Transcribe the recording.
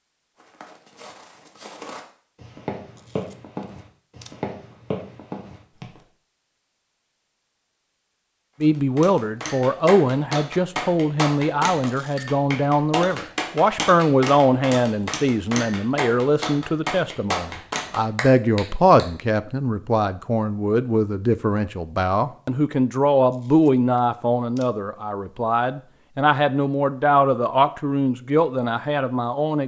Be bewildered, for Owen had just told him the islander had gone down the river. Washburn was on hand in season, and the mayor listened to the testimony. "I beg your pardon, Captain," replied Cornwood with a deferential bow. "And who can draw a bowie knife on another," I replied; and I had no more doubt of the octoroon's guilt than I had of my own.